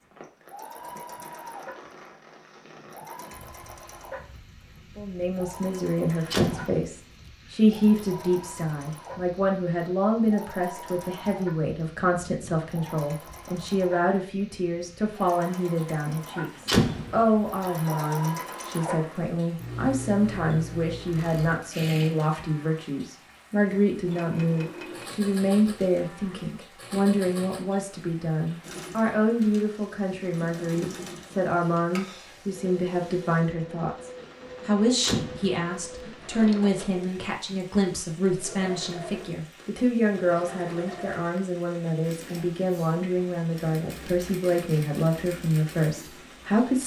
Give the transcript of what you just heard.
Nameless misery in her friend's face. She heaved a deep sigh, like one who had long been oppressed with the heavy weight of constant self-control, and she allowed a few tears to fall unheeded down her cheeks. "Oh, Armand," she said quaintly, "I sometimes wish you had not so many lofty virtues." Marguerite did not move. She remained there thinking, wondering what was to be done. "Our own beautiful country, Marguerite," said Armand, who seemed to have divined her thoughts. "How is she?" he asked, turning with him and catching a glimpse of Ruth's vanishing figure. The two young girls had linked their arms in one another's and began wandering round the garden. Percy Blakeney had loved her from the first. How could